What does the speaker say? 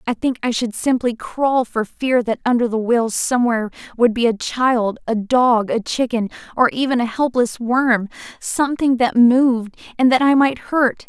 I think I should simply crawl for fear that under the wheels somewhere would be a child, a dog, a chicken, or even a helpless worm, something that moved and that I might hurt.